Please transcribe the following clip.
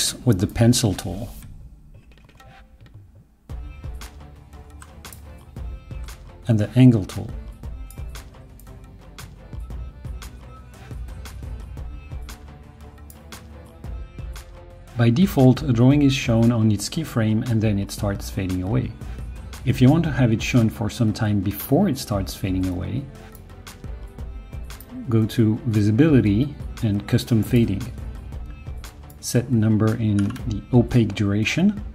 with the pencil tool. And the angle tool. By default, a drawing is shown on its keyframe and then it starts fading away. If you want to have it shown for some time before it starts fading away, go to Visibility and Custom Fading. Set number in the opaque duration